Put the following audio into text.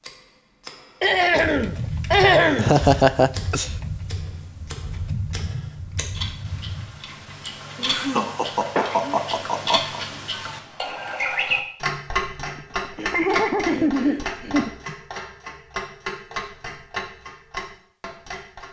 (no speech)